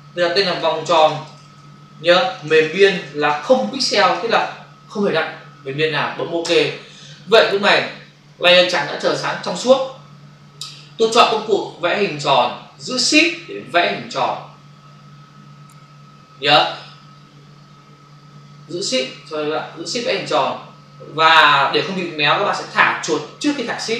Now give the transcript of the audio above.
Đây là tên là vòng tròn nhớ. Mềm biên là không pixel, tức là không hề đặt mềm biên nào, bấm ok. Vậy lúc này layer trắng đã trở sáng trong suốt. Tôi chọn công cụ vẽ hình tròn, giữ shift để vẽ hình tròn nhớ. Giữ shift vẽ hình tròn, và để không bị méo các bạn sẽ thả chuột trước khi thả shift.